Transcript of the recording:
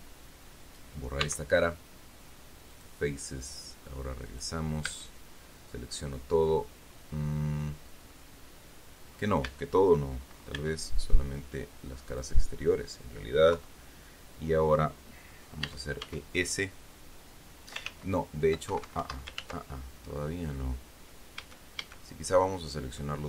borrar esta cara, faces, ahora regresamos, selecciono todo, que todo no, tal vez solamente las caras exteriores en realidad. Y ahora vamos a hacer ese, no, de hecho, todavía no, así quizá vamos a seleccionarlo